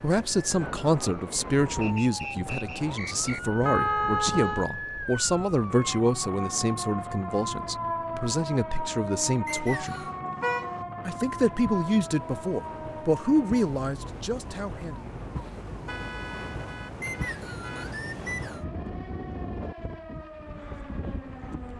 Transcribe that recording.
Perhaps at some concert of spiritual music you've had occasion to see Ferrari, or Chia Bra, or some other virtuoso in the same sort of convulsions, presenting a picture of the same torture. I think that people used it before, but who realized just how handy it was?